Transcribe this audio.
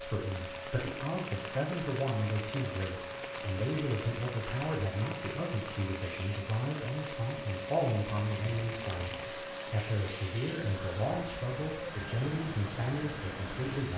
screen, but the odds of 7-to-1 over cube rate, and they would have been overpowered had not the other cube additions arrived on the spot and fallen upon the enemy's flanks. After a severe and prolonged struggle, the Germans and Spaniards were completely